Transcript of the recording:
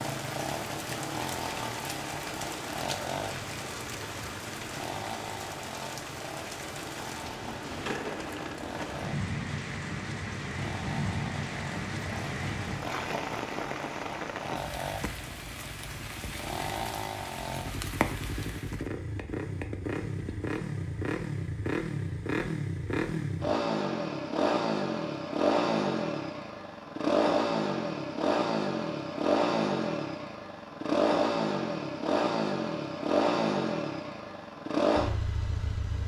(no speech)